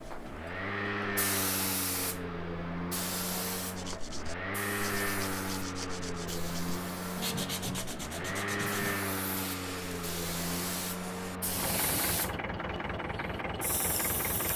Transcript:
(no speech)